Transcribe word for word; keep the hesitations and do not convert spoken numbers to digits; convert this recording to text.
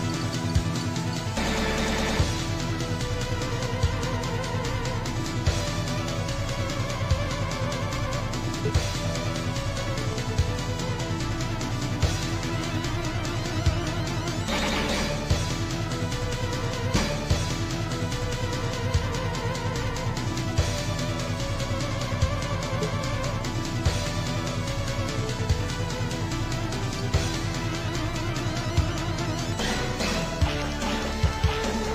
(no speech)